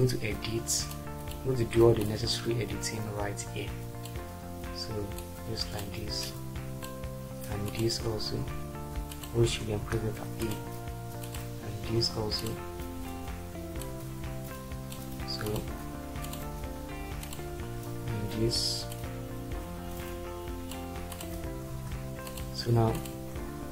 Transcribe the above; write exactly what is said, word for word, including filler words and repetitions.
I'm going to edit. I'm going to do all the necessary editing right here. So just like this, and this also, we should then press it at A, and this also. So and this. So now